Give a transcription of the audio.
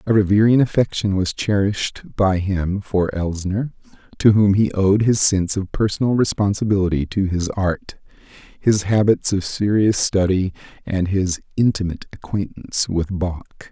A revering affection was cherished by him for Elsner, to whom he owed his sense of personal responsibility to his art, his habits of serious study, and his intimate acquaintance with Bach.